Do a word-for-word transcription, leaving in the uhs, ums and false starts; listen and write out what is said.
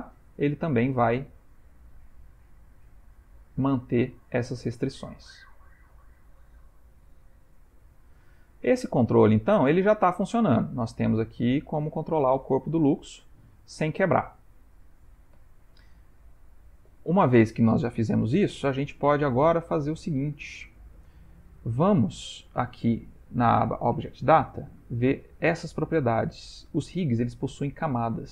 ele também vai manter essas restrições. Esse controle, então, ele já está funcionando. Nós temos aqui como controlar o corpo do Lux sem quebrar. Uma vez que nós já fizemos isso, a gente pode agora fazer o seguinte. Vamos aqui na aba Object Data ver essas propriedades. Os rigs eles possuem camadas.